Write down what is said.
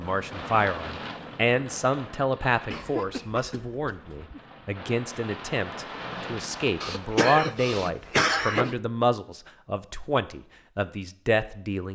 Martian firearm, and some telepathic force must have warned me against an attempt to escape in broad daylight from under the muzzles of 20 of these death-dealing